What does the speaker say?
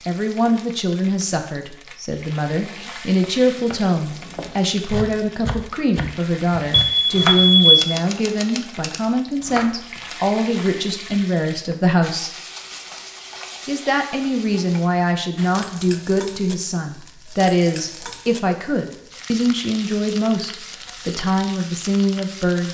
"Every one of the children has suffered," said the mother, in a cheerful tone, as she poured out a cup of cream for her daughter, to whom was now given, by common consent, all the richest and rarest of the house. "Is that any reason why I should not do good to his son? That is, if I could." The reason she enjoyed most, the time of the singing of birds,